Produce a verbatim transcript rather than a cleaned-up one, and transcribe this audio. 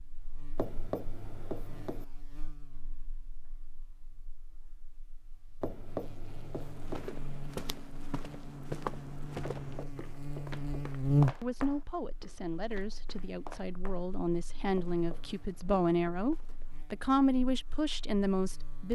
There was no poet to send letters to the outside world on this handling of Cupid's bow and arrow. The comedy was pushed in the most